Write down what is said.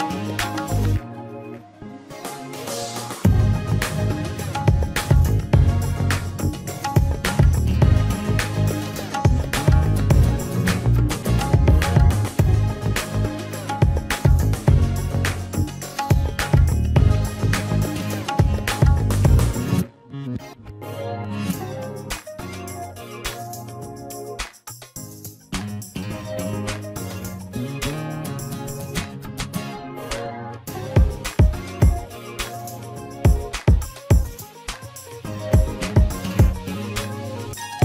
(no speech)